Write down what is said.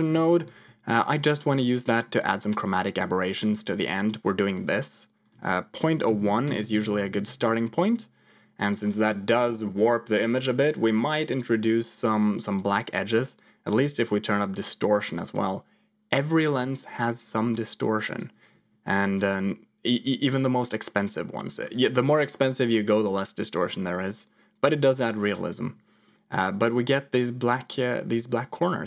node. I just want to use that to add some chromatic aberrations to the end. We're doing this. 0.01 is usually a good starting point, and since that does warp the image a bit, we might introduce some black edges, at least if we turn up distortion as well. Every lens has some distortion, and even the most expensive ones. The more expensive you go, the less distortion there is, but it does add realism. But we get these black corners.